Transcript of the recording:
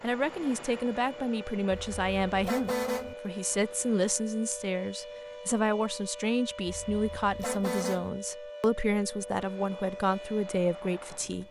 and I reckon he's taken aback by me pretty much as I am by him, for he sits and listens and stares, as if I were some strange beast newly caught in some of the zones. The whole appearance was that of one who had gone through a day of great fatigue.